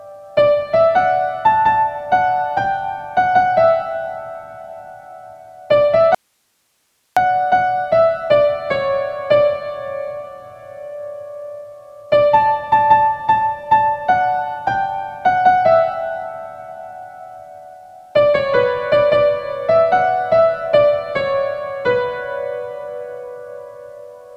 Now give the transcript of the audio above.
(no speech)